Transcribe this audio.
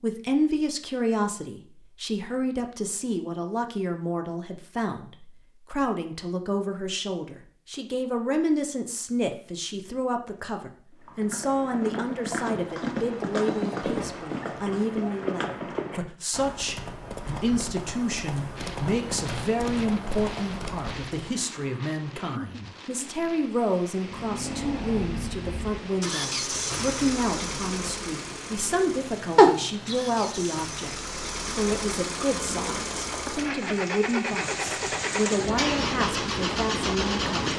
With envious curiosity, she hurried up to see what a luckier mortal had found, crowding to look over her shoulder. She gave a reminiscent sniff as she threw up the cover and saw on the underside of it a big label of pasteboard, unevenly lettered. For such an institution makes a very important part of the history of mankind. Miss Terry rose and crossed 2 rooms to the front window, looking out upon the street. With some difficulty, she drew out the object, for it was a good size, seemed to be a wooden box, with a wire hasp for fastening the cover.